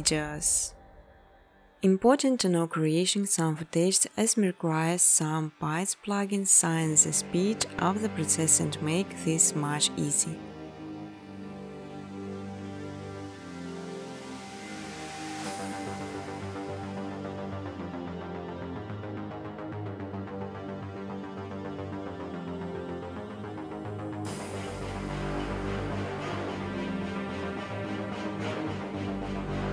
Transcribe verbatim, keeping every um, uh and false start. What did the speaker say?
Just important to know creating some footage as requires some Python plugins science the speed of the process and make this much easy.